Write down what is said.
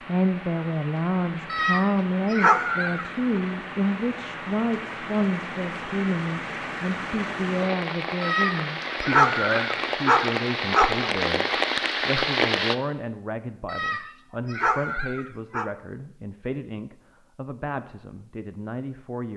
and there were large calm lakes there too, in which white swans were swimming and beat the air with their wings. Peter dug 2 graders and played there. This was a worn and ragged Bible, on whose front page was the record, in faded ink, of a baptism dated 94 years